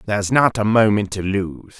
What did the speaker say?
There's not a moment to lose.